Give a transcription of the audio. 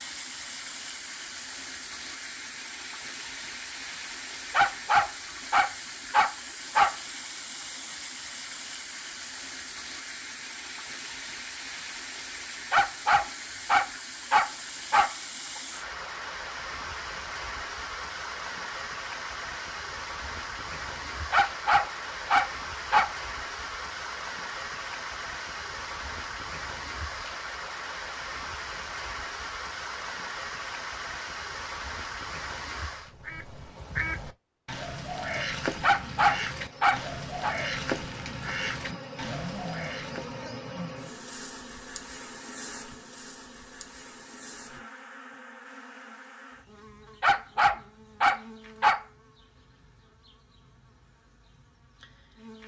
(no speech)